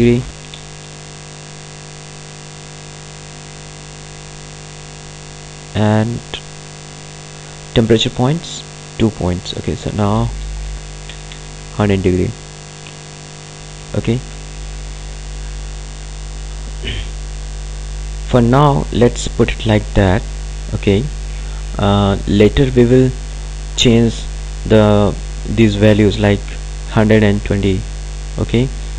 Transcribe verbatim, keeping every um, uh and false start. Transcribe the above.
degree. And temperature points, two points. Okay, so now one hundred degree. Okay, for now let's put it like that. Okay, uh, later we will change the these values like one hundred twenty. Okay,